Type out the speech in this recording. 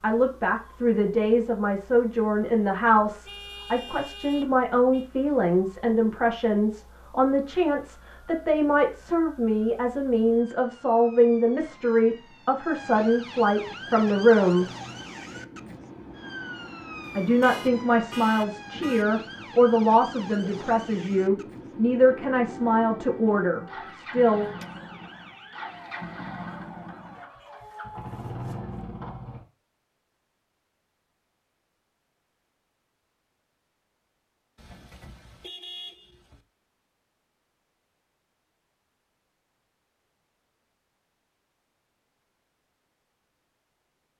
I look back through the days of my sojourn in the house. I've questioned my own feelings and impressions on the chance that they might serve me as a means of solving the mystery of her sudden flight from the room. I do not think my smiles cheer, or the loss of them depresses you. Neither can I smile to order. Still,